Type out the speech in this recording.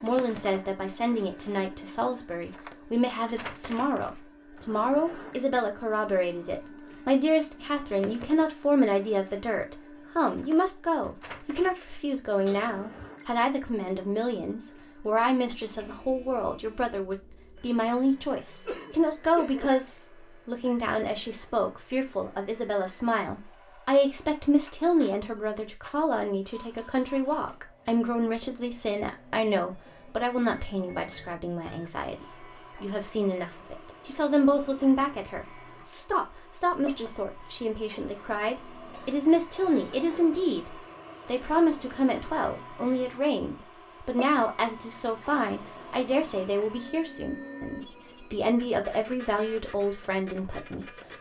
Morland says that by sending it tonight to Salisbury, we may have it tomorrow. Tomorrow? Isabella corroborated it. My dearest Catherine, you cannot form an idea of the dirt. Come, you must go. You cannot refuse going now. Had I the command of millions, were I mistress of the whole world, your brother would be my only choice. You cannot go because, looking down as she spoke, fearful of Isabella's smile, I expect Miss Tilney and her brother to call on me to take a country walk. I am grown wretchedly thin, I know, but I will not pain you by describing my anxiety. You have seen enough of it. She saw them both looking back at her. Stop, stop, Mr. Thorpe, she impatiently cried. It is Miss Tilney, it is indeed. They promised to come at 12, only it rained. But now, as it is so fine, I dare say they will be here soon. The envy of every valued old friend in Putney.